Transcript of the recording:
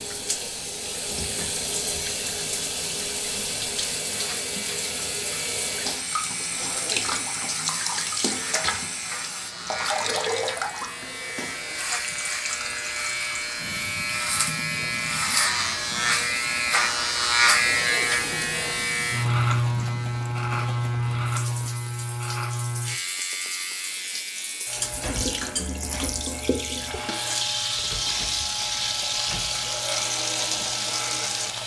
(no speech)